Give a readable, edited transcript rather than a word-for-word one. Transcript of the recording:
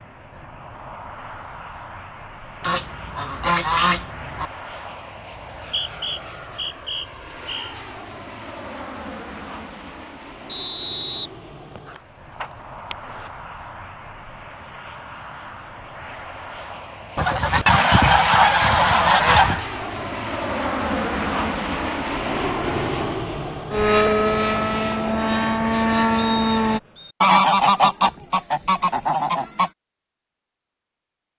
(no speech)